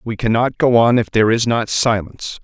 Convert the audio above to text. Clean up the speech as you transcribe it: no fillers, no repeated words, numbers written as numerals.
We cannot go on if there is not silence.